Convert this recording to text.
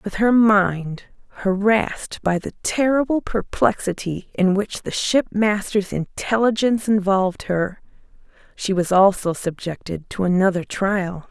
with her mind harassed by the terrible perplexity in which the shipmaster's intelligence involved her. She was also subjected to another trial.